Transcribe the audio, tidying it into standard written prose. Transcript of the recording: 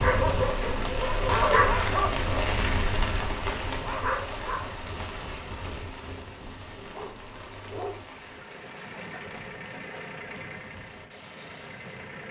(no speech)